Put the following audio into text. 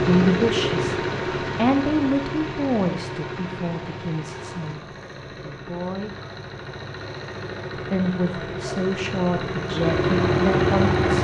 in the bushes, and a little boy stood before the king's son. The boy, and with so short a jacket that on his